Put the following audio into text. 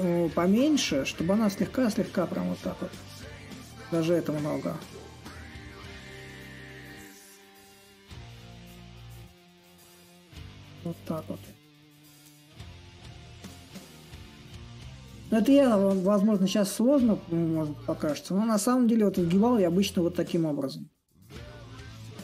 поменьше, чтобы она слегка прям вот так вот. Даже это много. Вот так вот. Это я, возможно, сейчас сложно, может, покажется, но на самом деле вот изгибал я обычно вот таким образом.